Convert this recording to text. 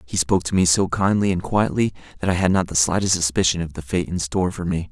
He spoke to me so kindly and quietly that I had not the slightest suspicion of the fate in store for me.